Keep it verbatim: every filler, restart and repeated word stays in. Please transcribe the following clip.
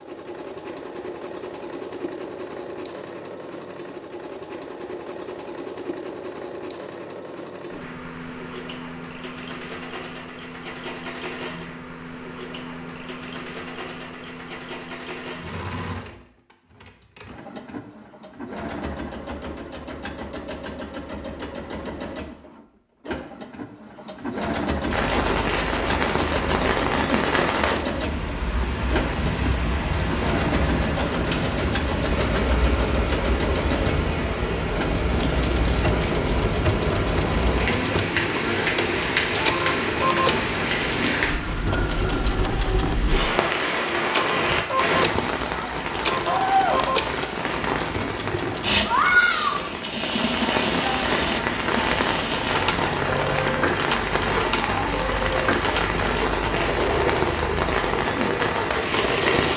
(no speech)